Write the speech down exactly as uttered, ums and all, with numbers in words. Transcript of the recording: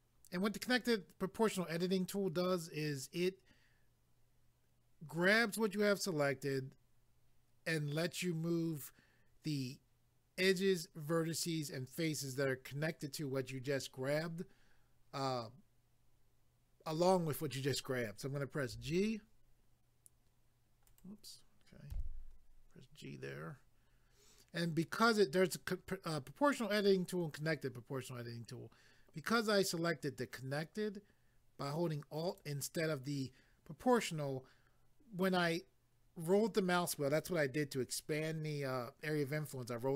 And what the connected proportional editing tool does is it grabs what you have selected and lets you move the edges, vertices, and faces that are connected to what you just grabbed uh, along with what you just grabbed. So I'm going to press G. Oops. Okay. Press G there. And because it there's a uh, proportional editing tool and connected proportional editing tool, because I selected the connected by holding Alt instead of the proportional, when I rolled the mouse wheel, that's what I did to expand the uh, area of influence. I rolled